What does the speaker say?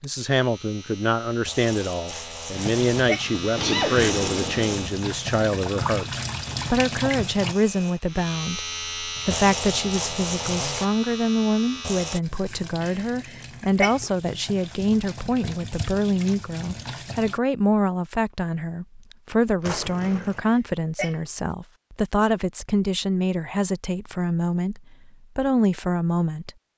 Mrs. Hamilton could not understand it all, and many a night she wept and prayed over the change in this child of her heart. But her courage had risen with a bound. The fact that she was physically stronger than the woman who had been put to guard her, and also that she had gained her point with the burly Negro, had a great moral effect on her, further restoring her confidence in herself. The thought of its condition made her hesitate for a moment, but only for a moment.